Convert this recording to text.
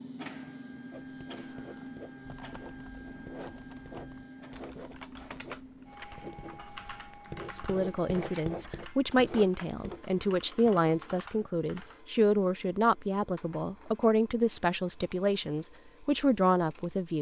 Political incidents which might be entailed, and to which the alliance thus concluded should or should not be applicable according to the special stipulations which were drawn up with a view